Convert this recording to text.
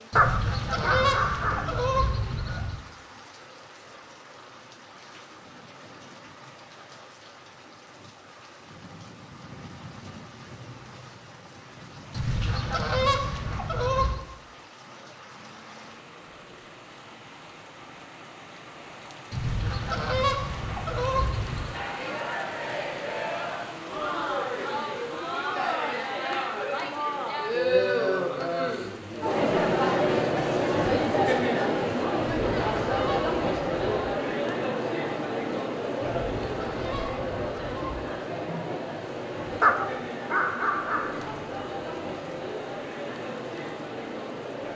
(no speech)